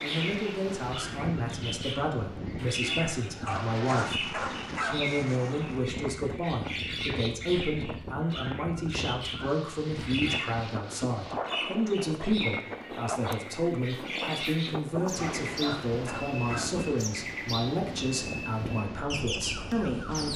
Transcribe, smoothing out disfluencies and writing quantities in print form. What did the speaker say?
In the little gatehouse I met Mr. Bradwell. Mrs. Bessington, my wife. Colonel Milman wished us goodbye. The gate opened, and a mighty shout broke from the huge crowd outside. Hundreds of people, as they have told me, have been converted to free thought by my sufferings, my lectures, and my pamphlets. Harry, I'm